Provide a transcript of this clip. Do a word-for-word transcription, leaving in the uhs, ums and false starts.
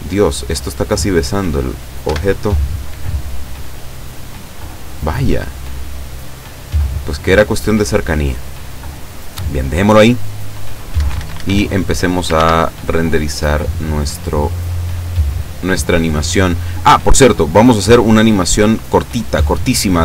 Dios, esto está casi besando el objeto. Vaya. Pues que era cuestión de cercanía. Bien, dejémoslo ahí. Y empecemos a renderizar nuestro nuestra animación. Ah, por cierto, vamos a hacer una animación cortita, cortísima,